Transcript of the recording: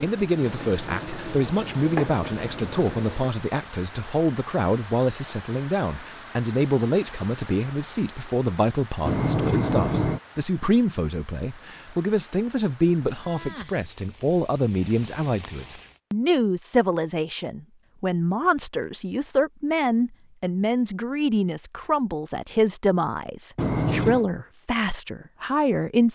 In the beginning of the first act, there is much moving about and extra talk on the part of the actors to hold the crowd while it is settling down, and enable the latecomer to be in his seat before the vital part of the story starts. The supreme photoplay will give us things that have been but half expressed in all other mediums allied to it. New civilization, when monsters usurp men and men's greediness crumbles at his demise. Shriller, faster, higher in